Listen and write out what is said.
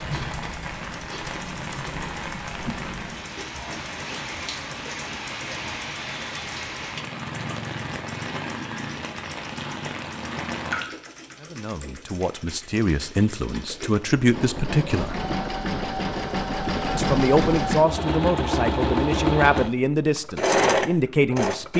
Never known to what mysterious influence to attribute this particular. From the open exhaust of the motorcycle diminishing rapidly in the distance, indicating the speed